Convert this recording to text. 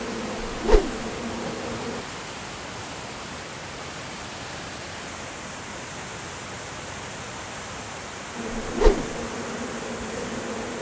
(no speech)